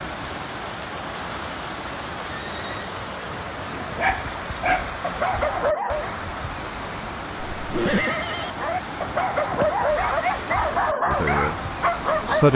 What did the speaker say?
Sorry